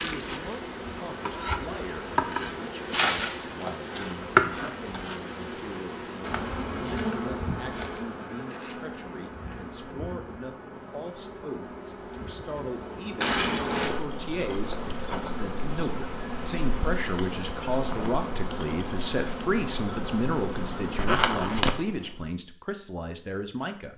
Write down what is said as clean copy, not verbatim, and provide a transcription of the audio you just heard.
It's both accomplished flyer which while being nothing inferior had enough tactics of being treachery and swore enough false oaths to startle even the courtiers of Constantinople. The same pressure which has caused the rock to cleave has set free some of its mineral constituents, allowing the cleavage planes to crystallize there as mica.